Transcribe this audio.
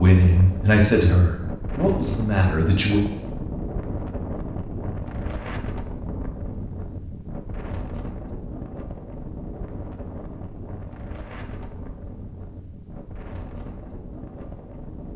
went in, and I said to her, "What was the matter that you were..."